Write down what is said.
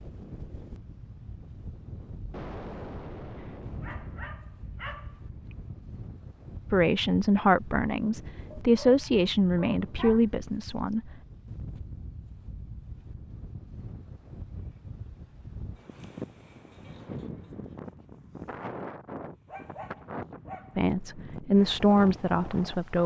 Operations and heart burnings, the association remained a purely business one. In the storms that often swept over